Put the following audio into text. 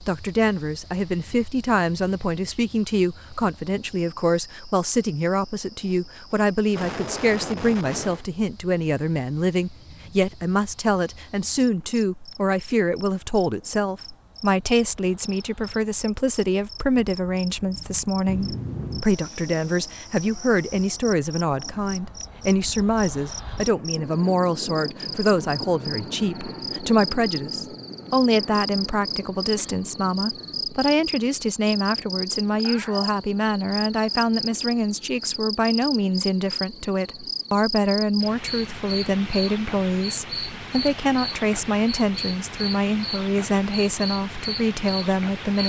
Dr. Danvers, I have been 50 times on the point of speaking to you, confidentially of course, while sitting here opposite to you, what I believe I could scarcely bring myself to hint to any other man living. Yet I must tell it, and soon too, or I fear it will have told itself. My taste leads me to prefer the simplicity of primitive arrangements this morning. Pray, Dr. Danvers, have you heard any stories of an odd kind? Any surmises? I don't mean of a moral sort, for those I hold very cheap. To my prejudice. Only at that impracticable distance, Mamma. But I introduced his name afterwards in my usual happy manner, and I found that Miss Ringan's cheeks were by no means indifferent to it, far better and more truthfully than paid employees, and they cannot trace my intentions through my inquiries and hasten off to retail them at the minute.